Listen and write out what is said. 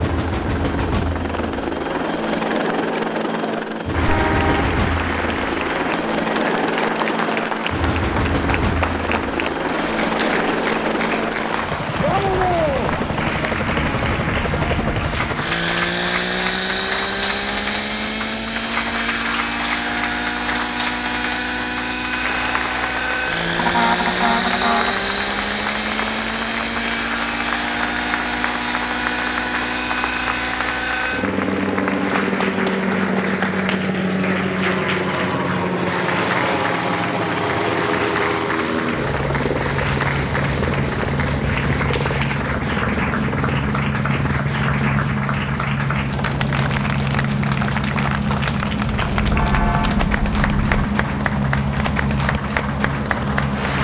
(no speech)